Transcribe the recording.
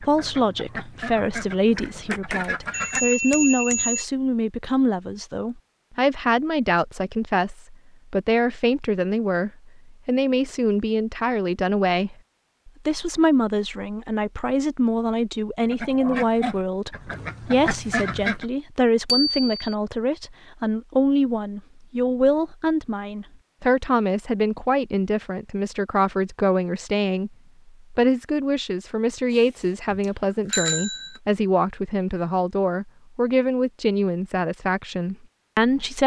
"False logic, fairest of ladies," he replied. "There is no knowing how soon we may become lovers, though." "I have had my doubts, I confess, but they are fainter than they were, and they may soon be entirely done away." "This was my mother's ring, and I prize it more than I do anything in the wide world." "Yes," he said gently, "there is one thing that can alter it, and only one, your will and mine." Sir Thomas had been quite indifferent to Mr. Crawford's going or staying, but his good wishes for Mr. Yates's having a pleasant journey, as he walked with him to the hall door, were given with genuine satisfaction. "And," she said,